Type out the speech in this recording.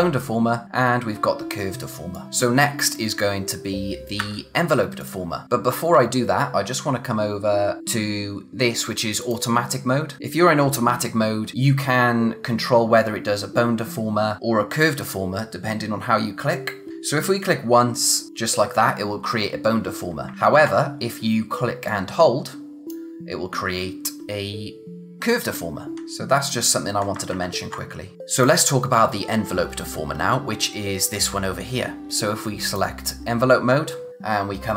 deformer, and we've got the curve deformer. So next is going to be the envelope deformer. But before I do that, I just want to come over to this, which is automatic mode. If you're in automatic mode, you can control whether it does a bone deformer or a curve deformer, depending on how you click. So if we click once, just like that, it will create a bone deformer. However, if you click and hold, it will create a curve deformer. So that's just something I wanted to mention quickly. So let's talk about the envelope deformer now, which is this one over here. So if we select envelope mode and we come